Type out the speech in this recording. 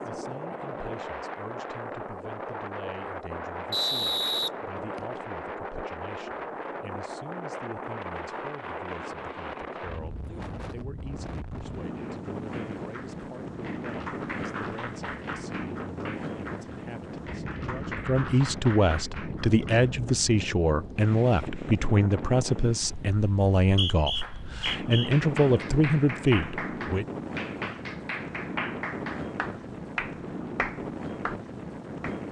The same impatience urged him to prevent the delay and danger of a siege by the offer of a capitulation, and as soon as the Athenians heard the voice of the Gothic herald, they were easily persuaded to deliver the greatest part of their wealth as the ransom of the city and its inhabitants. From east to west, to the edge of the seashore, and left between the precipice and the Malayan Gulf, an interval of 300 feet, which